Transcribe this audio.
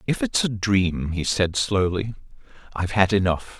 "If it's a dream," he said slowly, "I've had enough.